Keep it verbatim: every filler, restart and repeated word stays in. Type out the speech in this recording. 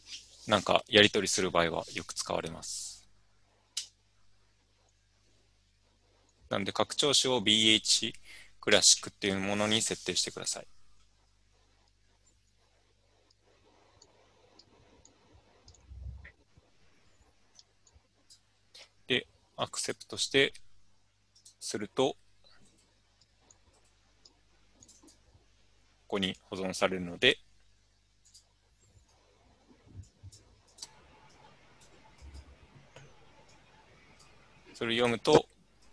なんかやり取りする場合はよく使われます。なので拡張子を ビーエイチ クラシックっていうものに設定してください。で、アクセプトしてすると、ここに保存されるので、それを読むと、